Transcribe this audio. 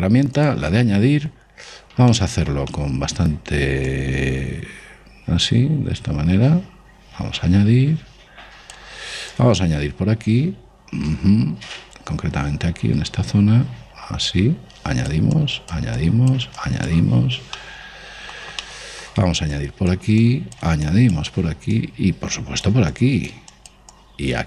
herramienta, la de añadir. Vamos a hacerlo con bastante así, de esta manera. Vamos a añadir por aquí, concretamente aquí en esta zona, así, añadimos. Vamos a añadir por aquí, añadimos por aquí y por supuesto por aquí. Y aquí.